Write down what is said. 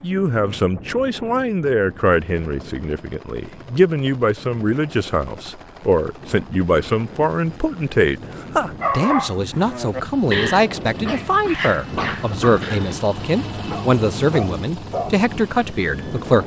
"You have some choice wine there," cried Henry significantly, "given you by some religious house, or sent you by some foreign potentate." "The damsel is not so comely as I expected to find her," observed Amos Lufkin, one of the serving women, to Hector Cutbeard, the clerk